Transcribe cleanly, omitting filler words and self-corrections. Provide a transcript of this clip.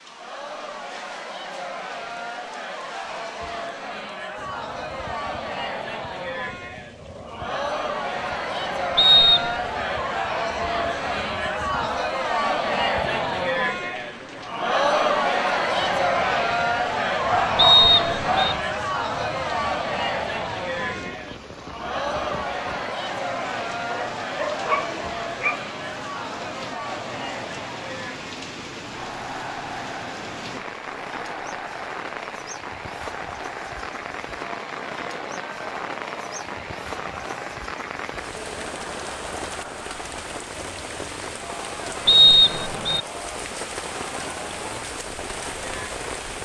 (no speech)